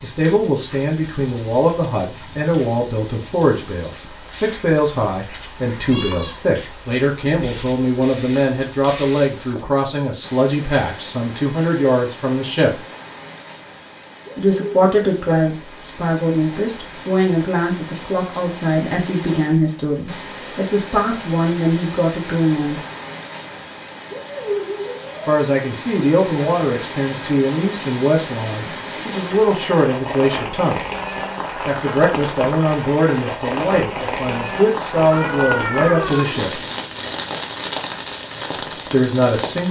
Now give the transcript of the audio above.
The stable will stand between the wall of the hut and a wall built of forage bales, 6 bales high and 2 bales thick. Later, Campbell told me one of the men had dropped a leg through crossing a sludgy patch some 200 yards from the ship. It was 12:45, Spargo noticed, throwing a glance at the clock outside as he began his story. It was past 1 when he brought it to an end. As far as I can see, the open water extends to an east and west line, which is a little short of the glacier tongue. After breakfast, I went on board and was delighted to find a good solid road right up to the ship. There was not a single